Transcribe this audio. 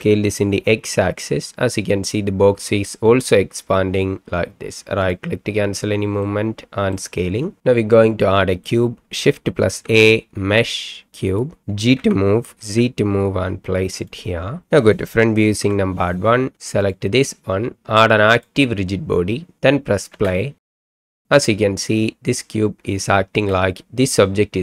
scale this in the x-axis. As you can see, the box is also expanding like this. Right click to cancel any movement and scaling. Now we're going to add a cube. Shift plus A, mesh, cube, G to move, Z to move, and place it here. Now go to front view using numpad 1, select this one, add an active rigid body, then press play. As you can see, this cube is acting like this object is